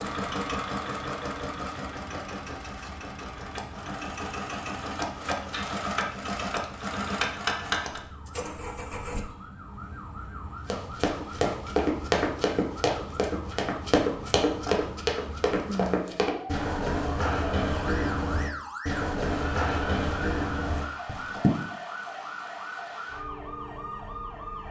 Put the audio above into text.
(no speech)